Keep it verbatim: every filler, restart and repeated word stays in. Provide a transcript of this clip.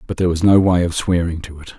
but there was no way of swearing to it.